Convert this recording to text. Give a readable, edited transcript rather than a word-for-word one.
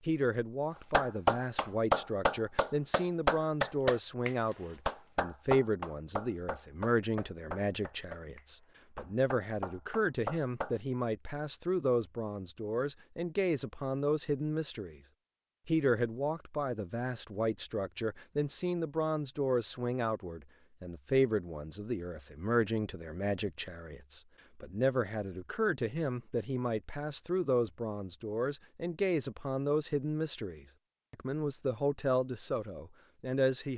Peter had walked by the vast white structure, then seen the bronze doors swing outward, and the favored ones of the earth emerging to their magic chariots. But never had it occurred to him that he might pass through those bronze doors and gaze upon those hidden mysteries. Peter had walked by the vast white structure, then seen the bronze doors swing outward, and the favored ones of the earth emerging to their magic chariots. But never had it occurred to him that he might pass through those bronze doors and gaze upon those hidden mysteries. Jackman was the Hotel de Soto, and as he